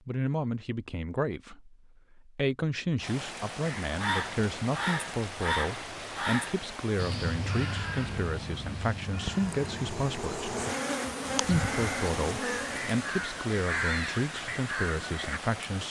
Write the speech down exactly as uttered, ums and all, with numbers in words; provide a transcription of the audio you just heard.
but in a moment he became grave. A conscientious, upright man that cares nothing for Frodo and keeps clear of their intrigues, conspiracies and factions soon gets his passports. For Frodo and keeps clear of their intrigues, conspiracies and factions